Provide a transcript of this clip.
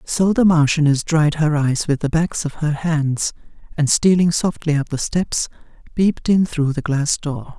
So the Marchioness dried her eyes with the backs of her hands, and stealing softly up the steps, peeped in through the glass door.